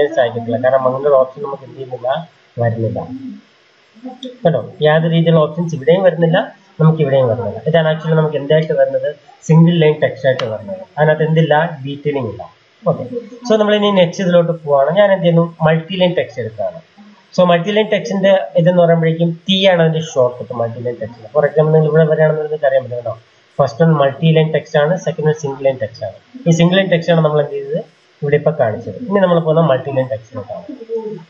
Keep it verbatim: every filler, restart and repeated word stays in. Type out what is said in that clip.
സാധിക്കത്തില്ല. കാരണം അങ്ങനെ ഒരു ഓപ്ഷൻ നമുക്ക് എന്ത് ചെയ്യുന്നില്ല, വരുന്നില്ല കേട്ടോ. യാതൊരു രീതിയിലുള്ള ഓപ്ഷൻസ് ഇവിടെയും വരുന്നില്ല, നമുക്ക് ഇവിടെയും വരുന്നില്ല. ഇതാണ് ആക്ച്വലി നമുക്ക് എന്തായിട്ട് വരുന്നത്, സിംഗിൾ ലൈൻ ടെക്സ്റ്റ് ആയിട്ട് വരുന്നത്. അതിനകത്ത് എന്തില്ല, ഡീറ്റെയിലിംഗ് ഇല്ല. ഓക്കെ, സോ നമ്മൾ ഇനി നെക്സ്റ്റ് ഇതിലോട്ട് പോവാണ്. ഞാൻ എന്ത് ചെയ്യുന്നു, മൾട്ടി ലൈൻ ടെക്സ്റ്റ് എടുക്കുകയാണ്. സോ മൾട്ടി ലൈൻ ടെക്സ്റ്റിന്റെ ഇതെന്ന് പറയുമ്പോഴേക്കും ടി ആണ് അതിന്റെ short cut multi line text. For example നിങ്ങൾ ഇവിടെ വരെയാണെന്ന് നിങ്ങൾക്ക് അറിയാൻ പറ്റും കേട്ടോ. First one multi line text ആണ്, second one single line text ആണ്. ഈ സിംഗിൾ ലൈൻ ടെക്സ്റ്റ് ആണ് നമ്മൾ എന്ത് ചെയ്തത്, ഇവിടെ ഇപ്പൊ കാണിച്ചത്. ഇനി നമ്മൾ പോകുന്ന മൾട്ടി ലൈൻ ടെക്സ്റ്റിലോട്ടാണ്.